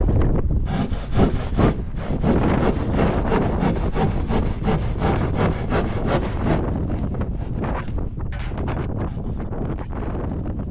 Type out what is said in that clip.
(no speech)